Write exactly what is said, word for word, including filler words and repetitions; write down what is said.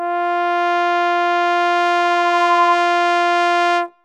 (no speech)